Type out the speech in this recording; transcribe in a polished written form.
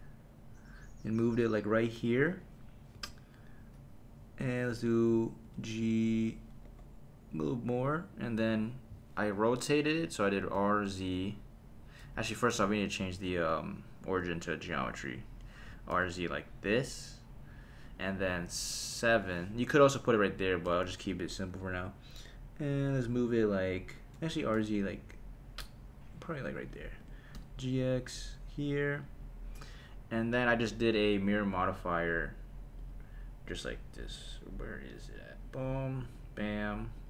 and moved it like right here. And let's do G, move more, and then I rotated it, so I did RZ. Actually, first off, we need to change the origin to geometry. RZ like this, and then 7. You could also put it right there, but I'll just keep it simple for now. And let's move it like, actually RZ like, probably like right there. GX here, and then I just did a mirror modifier, just like this. Where is it at? Boom, bam,